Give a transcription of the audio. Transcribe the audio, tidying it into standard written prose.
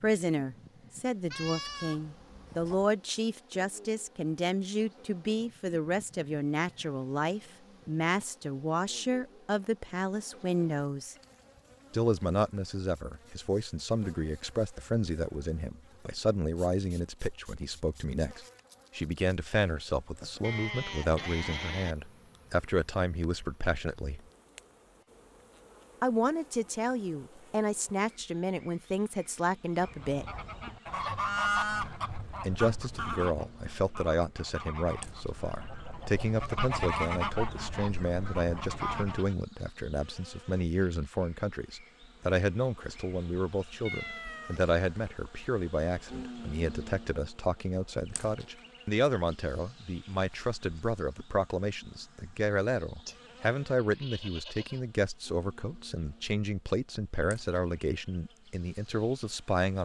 "Prisoner," said the Dwarf King, "the Lord Chief Justice condemns you to be, for the rest of your natural life, Master Washer of the palace windows." Still as monotonous as ever, his voice in some degree expressed the frenzy that was in him, by suddenly rising in its pitch when he spoke to me next. She began to fan herself with a slow movement without raising her hand. After a time he whispered passionately, "I wanted to tell you, and I snatched a minute when things had slackened up a bit." In justice to the girl, I felt that I ought to set him right, so far. Taking up the pencil again, I told this strange man that I had just returned to England after an absence of many years in foreign countries, that I had known Crystal when we were both children, and that I had met her purely by accident when he had detected us talking outside the cottage. The other Montero, my trusted brother of the proclamations, the guerrillero, haven't I written that he was taking the guests' overcoats and changing plates in Paris at our legation in the intervals of spying on